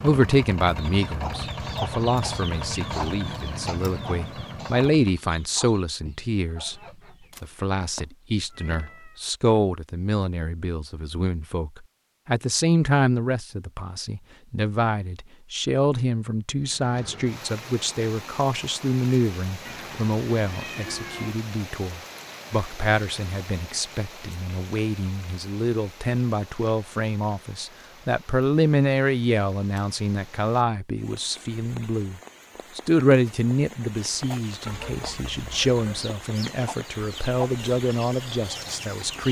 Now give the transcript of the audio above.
Overtaken by the megrims, the philosopher may seek relief in soliloquy. My lady finds solace in tears. The flaccid Easterner scold at the millinery bills of his womenfolk. At the same time, the rest of the posse, divided, shelled him from 2 side streets up which they were cautiously maneuvering from a well-executed detour. Buck Patterson had been expecting and awaiting his little 10-by-12 frame office, that preliminary yell announcing that Calliope was feeling blue. Stood ready to nip the besieged in case he should show himself in an effort to repel the juggernaut of justice that was creeping